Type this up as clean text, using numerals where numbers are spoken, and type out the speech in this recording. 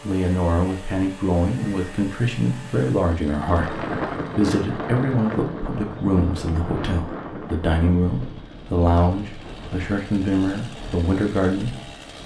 Leonora, with panic growing and with contrition very large in her heart, visited every one of the public rooms in the hotel. The dining room, the lounge, the Schreckenbimmer, the winter garden,